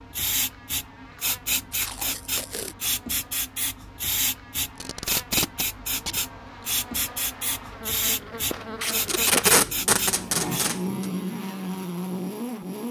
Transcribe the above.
(no speech)